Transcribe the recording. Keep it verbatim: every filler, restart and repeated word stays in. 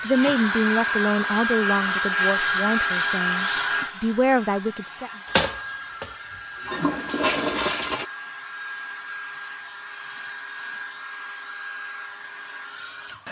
The maiden being left alone all day long with the dwarf warned her, saying, "Beware of thy wicked step."